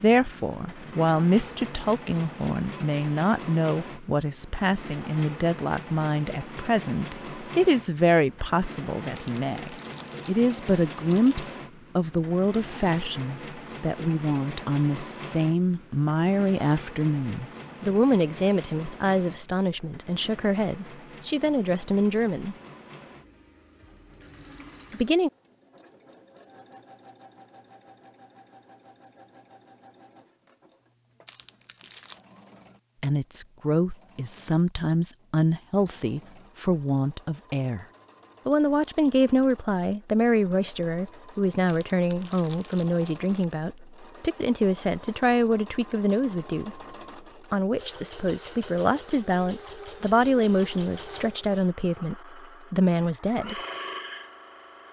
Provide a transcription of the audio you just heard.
Therefore, while Mr. Tulkinghorn may not know what is passing in the Dedlock mind at present, it is very possible that he may. It is but a glimpse of the world of fashion that we want on this same miry afternoon. The woman examined him with eyes of astonishment and shook her head. She then addressed him in German. Beginning and its growth is sometimes unhealthy for want of air. But when the watchman gave no reply, the merry roisterer, who was now returning home from a noisy drinking bout, took it into his head to try what a tweak of the nose would do, on which the supposed sleeper lost his balance, the body lay motionless, stretched out on the pavement. The man was dead.